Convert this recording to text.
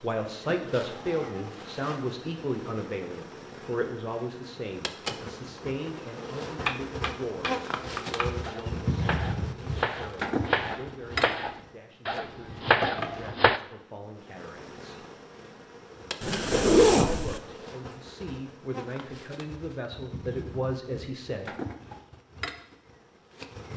While sight thus failed me, sound was equally unavailing, for it was always the same, a sustained and unremitting roar. Dashing breakers, or falling cataracts. I looked, and could see, where the knife had cut into the vessel, that it was as he said.